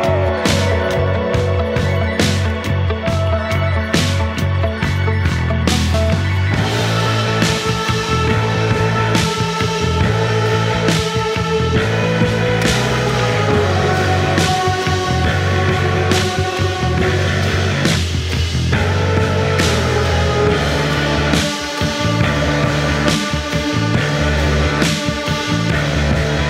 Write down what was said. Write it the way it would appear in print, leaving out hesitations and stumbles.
(no speech)